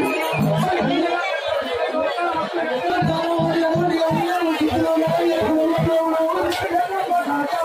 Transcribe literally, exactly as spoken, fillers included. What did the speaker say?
(no speech)